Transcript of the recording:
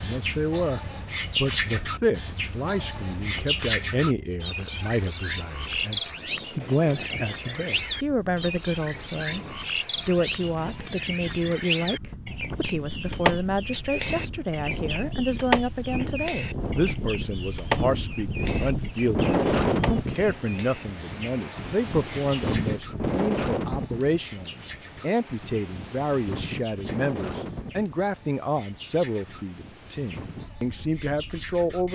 Yes, they were. But the thick fly screening kept out any air that might have desired to enter. He glanced at the bear. Do you remember the good old saying, "Do what you ought, that you may do what you like"? But he was before the magistrates yesterday, I hear, and is going up again today. This person was a harsh-speaking, unfeeling man who cared for nothing but money. They performed a most painful operation on him, amputating various shattered members and grafting on several feet of tin. They seemed to have control over